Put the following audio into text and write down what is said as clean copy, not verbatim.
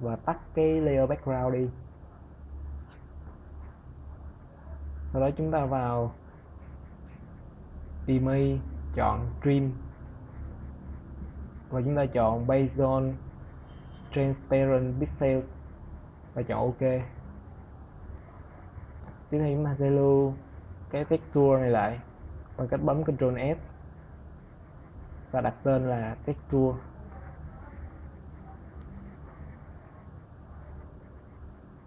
và tắt cái layer background đi. Sau đó chúng ta vào image, chọn trim và chúng ta chọn based on transparent pixels và chọn OK. Tiếp theo chúng ta sẽ lưu cái texture này lại bằng cách bấm Ctrl F và đặt tên là texture.